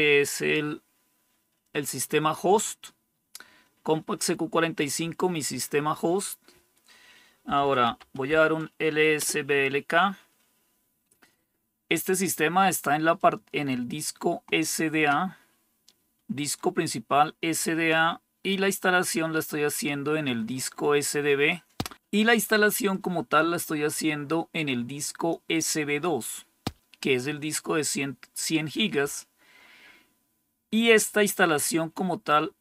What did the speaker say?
es el sistema host. Compact CQ45, mi sistema host. Ahora voy a dar un lsblk. Este sistema está en el disco SDA, disco principal SDA, y la instalación la estoy haciendo en el disco SDB, y la instalación como tal la estoy haciendo en el disco SB2, que es el disco de 100 GB, y esta instalación como tal